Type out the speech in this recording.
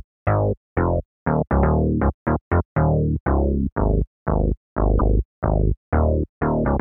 (no speech)